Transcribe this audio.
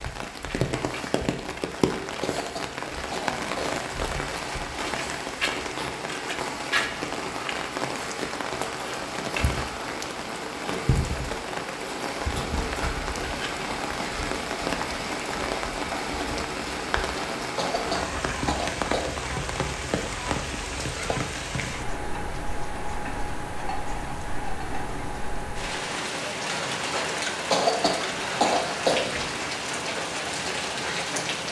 (no speech)